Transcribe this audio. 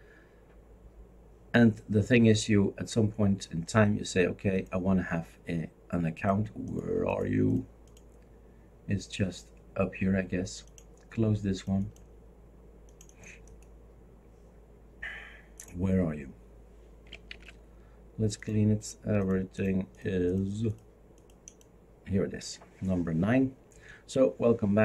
And the thing is, you at some point in time you say, okay, I want to have an account. Where are you? It's just up here, I guess. Close this one. Where are you? Let's clean it. Everything is, here it is, number 9. So welcome back.